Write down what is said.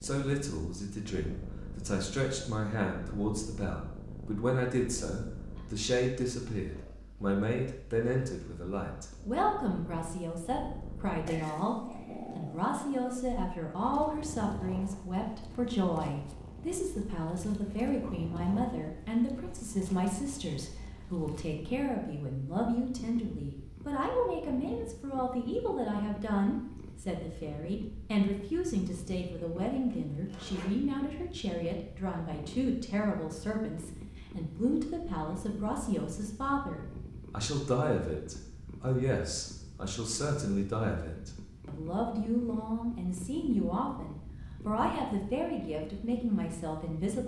So little was it a dream that I stretched my hand towards the bell, but when I did so, the shade disappeared. My maid then entered with a light. "Welcome, Graciosa," cried they all, and Graciosa, after all her sufferings, wept for joy. "This is the palace of the Fairy Queen, my mother, and the princesses, my sisters, who will take care of you and love you tenderly." "But I will make amends for all the evil that I have done," said the fairy, and refusing to stay for the wedding dinner, she remounted her chariot, drawn by 2 terrible serpents, and flew to the palace of Graciosa's father. "I shall die of it. Oh yes, I shall certainly die of it. I've loved you long and seen you often, for I have the fairy gift of making myself invisible